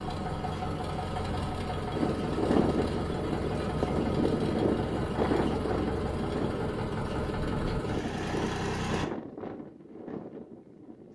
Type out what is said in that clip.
(no speech)